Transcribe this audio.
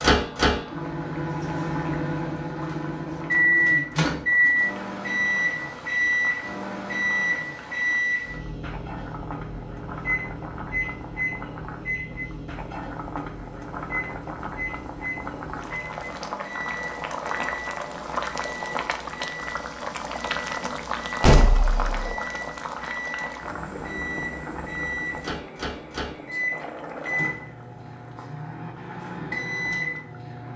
(no speech)